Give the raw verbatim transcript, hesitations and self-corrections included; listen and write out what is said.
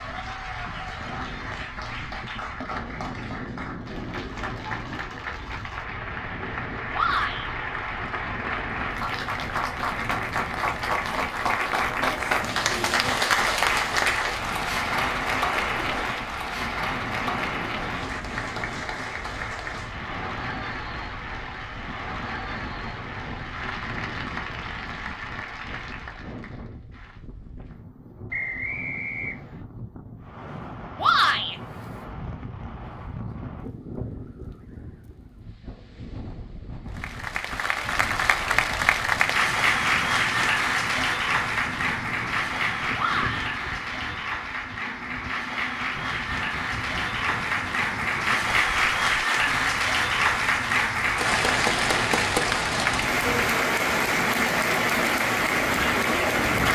(no speech)